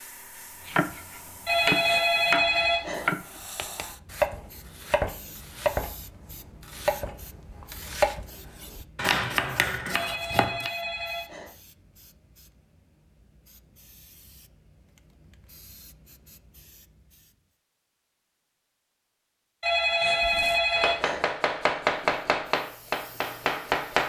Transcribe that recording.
(no speech)